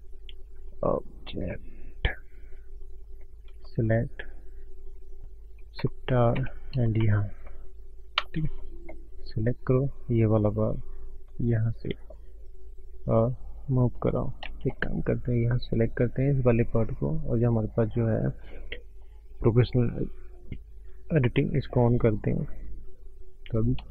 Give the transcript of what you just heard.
object, select shift are and यहाँ, ठीक है, सेलेक्ट करो ये वाला बार यहाँ से और मूव कराओ। एक काम करते हैं, यहाँ सेलेक्ट करते हैं इस वाले पार्ट को, और जो हमारे पास जो है प्रोफेशनल एडिटिंग इसको ऑन करते हैं। तो अभी